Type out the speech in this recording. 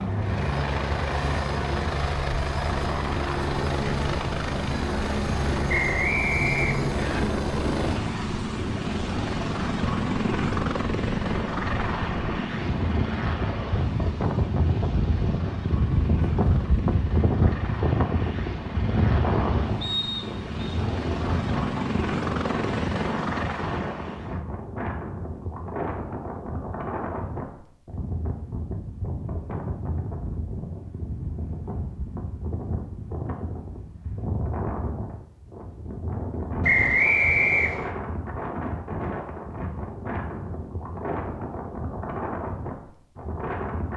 (no speech)